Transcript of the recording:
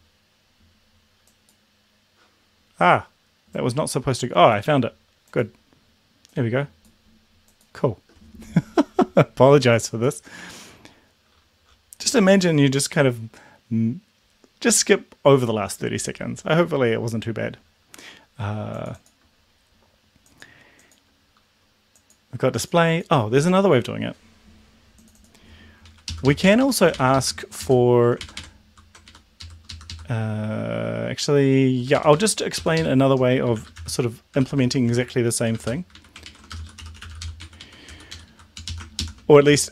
Ah, that was not supposed to go. Oh, I found it. Good. There we go. Cool. Apologize for this. Just imagine you just kind of just skip over the last 30 seconds. Hopefully it wasn't too bad. We've got display. Oh, there's another way of doing it. We can also ask for... actually, yeah, I'll just explain another way of sort of implementing exactly the same thing. Or at least